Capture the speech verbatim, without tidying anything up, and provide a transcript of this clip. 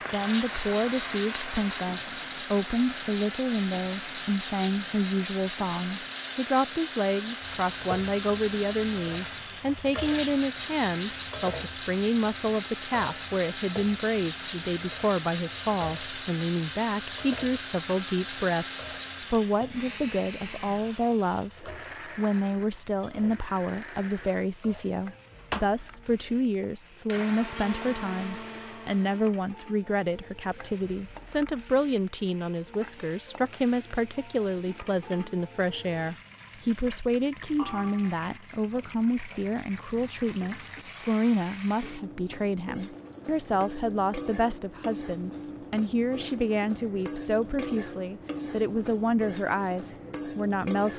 Then the poor deceived princess opened the little window and sang her usual song. He dropped his legs, crossed one leg over the other knee, and taking it in his hand, felt the springy muscle of the calf where it had been grazed the day before by his fall, and leaning back he drew several deep breaths. For what was the good of all their love when they were still in the power of the fairy Soussio? Thus for two years Florina spent her time, and never once regretted her captivity. The scent of brilliantine on his whiskers struck him as particularly pleasant in the fresh air. He persuaded King Charming that, overcome with fear and cruel treatment, Florina must have betrayed him. She herself had lost the best of husbands, and here she began to weep so profusely that it was a wonder her eyes were not melted